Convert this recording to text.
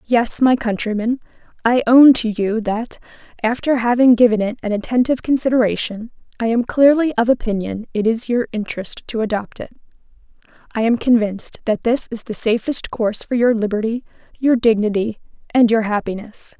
Yes, my countrymen, I own to you that, after having given it an attentive consideration, I am clearly of opinion it is your interest to adopt it. I am convinced that this is the safest course for your liberty, your dignity, and your happiness.